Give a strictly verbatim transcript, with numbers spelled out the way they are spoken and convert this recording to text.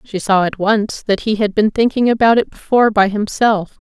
She saw at once that he had been thinking about it before by himself,